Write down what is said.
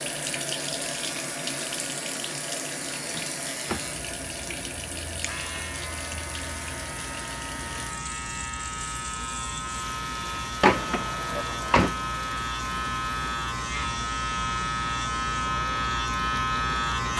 (no speech)